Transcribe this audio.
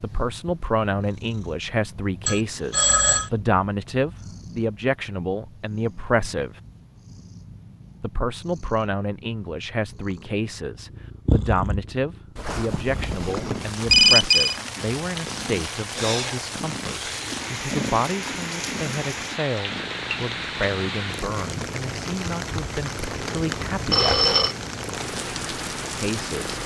The personal pronoun in English has three cases: the dominative, the objectionable, and the oppressive. The personal pronoun in English has three cases: the dominative, the objectionable, and the oppressive. They were in a state of dull discomfort because the bodies from which they had exhaled were buried and burned, and they seemed not to have been particularly happy after. Cases